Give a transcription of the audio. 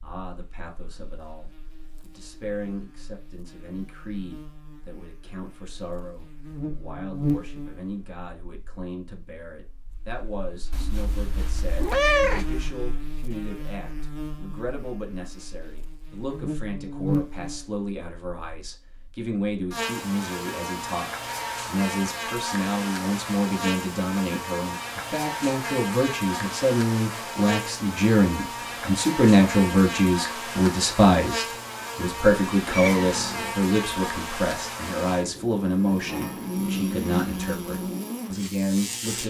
the pathos of it all. The despairing acceptance of any creed that would account for sorrow, wild worship of any god who would claim to bear it. That was, Snowbird had said, an official punitive act, regrettable but necessary. The look of frantic horror passed slowly out of her eyes, giving way to acute misery as he talked, and as his personality once more began to dominate her. In fact, natural virtues had suddenly waxed jeering, and supernatural virtues were despised. She was perfectly colorless, her lips were compressed, and her eyes full of an emotion she could not interpret. Again lifted